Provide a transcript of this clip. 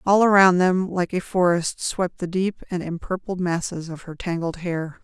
All around them, like a forest, swept the deep and empurpled masses of her tangled hair.